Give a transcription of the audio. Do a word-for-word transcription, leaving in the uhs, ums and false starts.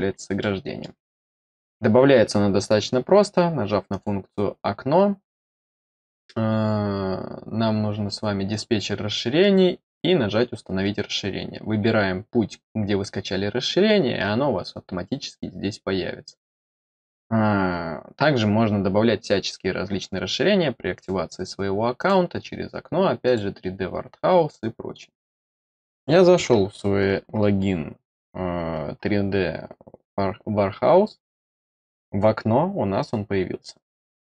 является заграждением. Добавляется оно достаточно просто, нажав на функцию «Окно». Нам нужно с вами диспетчер расширений и нажать «Установить расширение». Выбираем путь, где вы скачали расширение, и оно у вас автоматически здесь появится. Также можно добавлять всяческие различные расширения при активации своего аккаунта через окно, опять же три дэ Warehouse и прочее. Я зашел в свой логин три дэ Warehouse. В окно у нас он появился.